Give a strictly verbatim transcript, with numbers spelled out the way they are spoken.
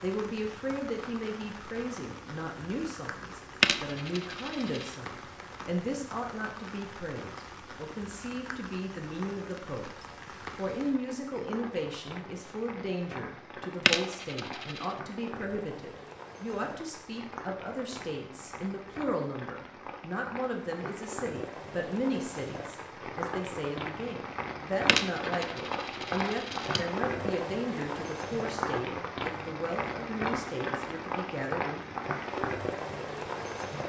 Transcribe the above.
They will be afraid that he may be praising not new songs, but a new kind of song, and this ought not to be praised, or conceived to be the meaning of the poet. For any musical innovation is full of danger to the whole state, and ought to be prohibited. You ought to speak of other states in the plural number. Not one of them is a city, but many cities, as they say in the game. That is not likely, and yet there might be a danger to the poor state if the wealth of many states were to be gathered into